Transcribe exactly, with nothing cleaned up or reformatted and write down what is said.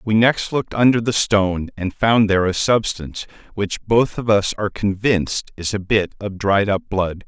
We next looked under the stone and found there a substance which both of us are convinced is a bit of dried up blood.